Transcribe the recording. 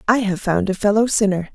I have found a fellow sinner.